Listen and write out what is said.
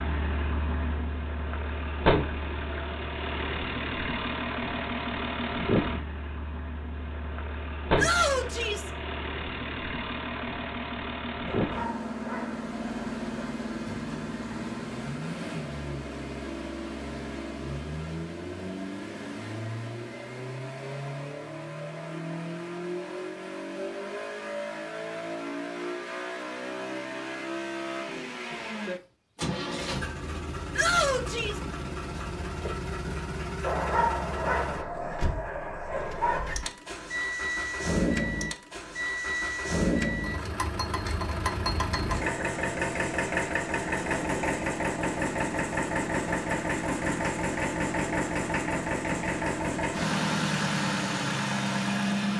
Oh, jeez!